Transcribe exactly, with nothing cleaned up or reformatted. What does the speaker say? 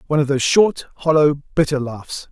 One of those short, hollow, bitter laughs.